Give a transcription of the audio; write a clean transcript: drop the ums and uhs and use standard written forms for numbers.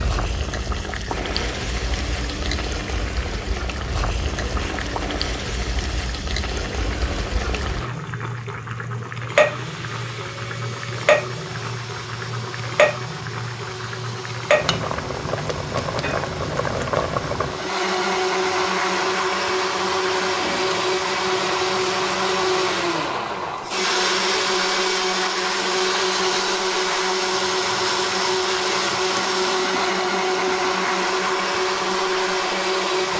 (no speech)